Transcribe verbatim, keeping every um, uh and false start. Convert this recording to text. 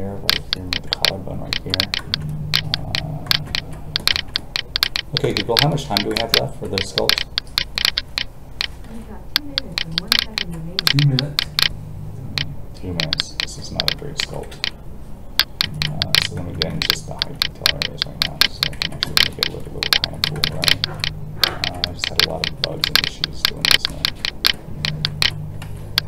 Here, right in the collarbone right here. Uh, okay, Google, how much time do we have left for the sculpt? We've got two minutes and one second remaining. Two minutes. Two minutes. This is not a great sculpt. Uh, so then again, just the high detail areas right now, so I can actually make it look a little kind of cool, right? Uh, I just had a lot of bugs and issues doing this one.